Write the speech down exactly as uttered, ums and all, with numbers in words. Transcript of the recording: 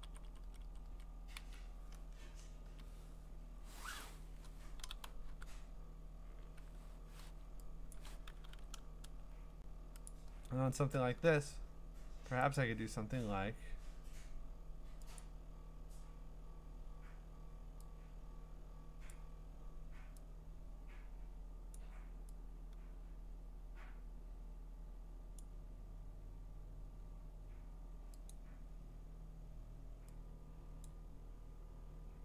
And on something like this, perhaps I could do something like